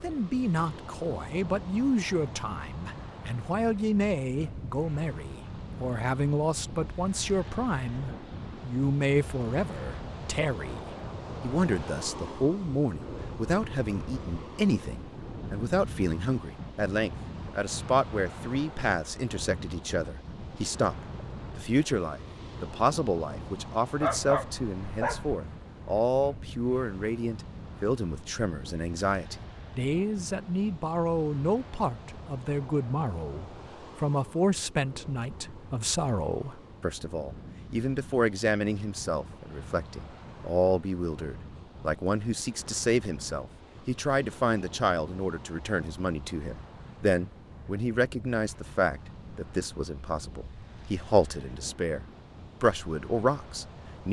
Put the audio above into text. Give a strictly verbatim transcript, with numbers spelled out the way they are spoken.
Then be not coy, but use your time, and while ye may, go merry. For having lost but once your prime, you may forever tarry. He wandered thus the whole morning, without having eaten anything, and without feeling hungry. At length, at a spot where three paths intersected each other, he stopped. The future life, the possible life which offered itself to him henceforth, all pure and radiant, filled him with tremors and anxiety. Days that need borrow no part of their good morrow from a forespent night of sorrow. First of all, even before examining himself and reflecting, all bewildered, like one who seeks to save himself, he tried to find the child in order to return his money to him. Then, when he recognized the fact that this was impossible, he halted in despair. Brushwood or rocks,